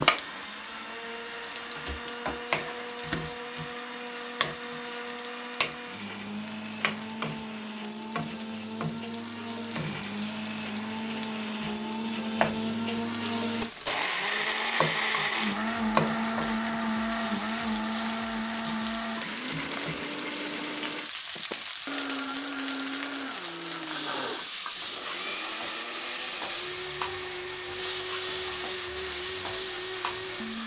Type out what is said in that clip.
(no speech)